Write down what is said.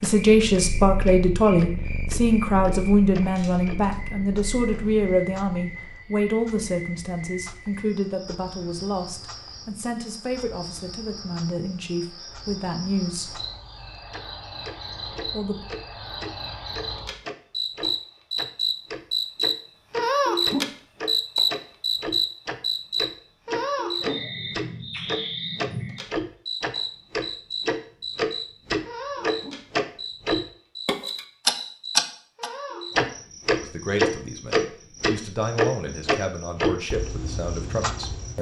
The sagacious Barclay de Tolly, seeing crowds of wounded men running back and the disordered rear of the army, weighed all the circumstances, concluded that the battle was lost, and sent his favourite officer to the commander-in-chief with that news. The greatest of these men used to dine alone in his cabin on board ship with the sound of trumpets.